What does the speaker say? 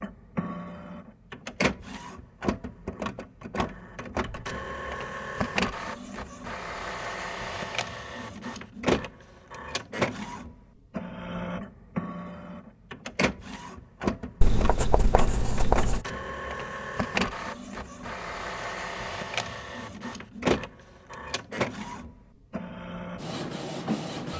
(no speech)